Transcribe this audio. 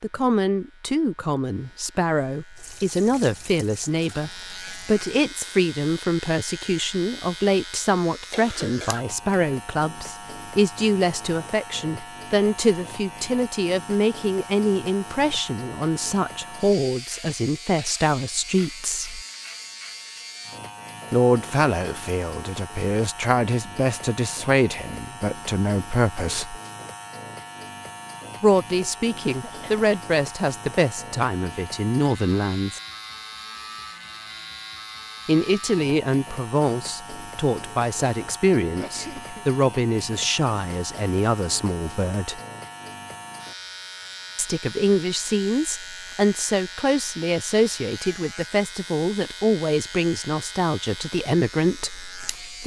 The common, too common, sparrow is another fearless neighbour, but its freedom from persecution, of late somewhat threatened by sparrow clubs, is due less to affection than to the futility of making any impression on such hordes as infest our streets. Lord Fallowfield, it appears, tried his best to dissuade him, but to no purpose. Broadly speaking, the redbreast has the best time of it in northern lands. In Italy and Provence, taught by sad experience, the robin is as shy as any other small bird. Stick of English scenes, and so closely associated with the festival that always brings nostalgia to the emigrant,